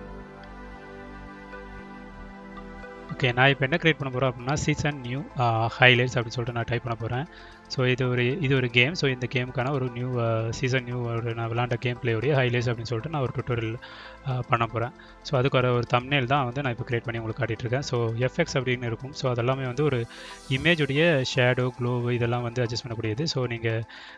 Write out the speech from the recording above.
Okay, நான் இப்போ என்ன கிரியேட் பண்ண போகிறேன் அப்படின்னா சீசன் நியூ ஹைலைட்ஸ் அப்படின்னு சொல்லிட்டு நான் டைப் பண்ண போகிறேன். ஸோ இது ஒரு கேம். ஸோ இந்த கேமுக்கான ஒரு நியூ சீசன் நியூ நான் விளாண்ட கேம் பிளேயோடைய ஹைலைட்ஸ் அப்படின்னு சொல்லிட்டு நான் ஒரு டுட்டோரியல் பண்ண போகிறேன். ஸோ அதுக்கு ஒரு தம்ப்நெயில் தான் வந்து நான் இப்போ கிரியேட் பண்ணி உங்களுக்கு காட்டிகிட்ருக்கேன். ஸோ எஃப்எக்ஸ் அப்படின்னு இருக்கும். ஸோ அதெல்லாமே வந்து ஒரு இமேஜுடைய ஷேடோ க்ளோவு இதெல்லாம் வந்து அட்ஜஸ்ட் பண்ணக்கூடியது. ஸோ நீங்கள்